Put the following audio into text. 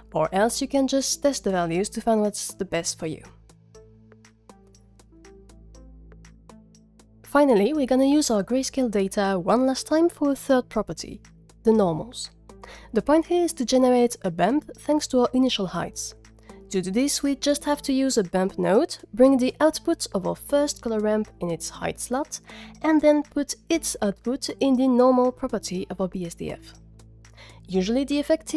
or else you can just test the values to find what's the best for you. Finally, we're gonna use our grayscale data one last time for a third property, the normals. The point here is to generate a bump thanks to our initial heights. To do this, we just have to use a bump node, bring the output of our first color ramp in its height slot, and then put its output in the normal property of our BSDF. Usually the effect